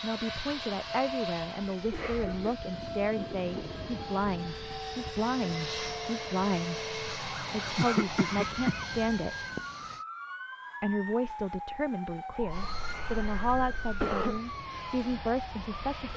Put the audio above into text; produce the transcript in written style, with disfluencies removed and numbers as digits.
and I'll be pointed at everywhere, and they'll whisper and look and stare and say, he's blind, he's blind, he's blind. I tell you, Susan, I can't stand it. And her voice still determinedly clear, but in the hall outside the bedroom, Susan burst into such a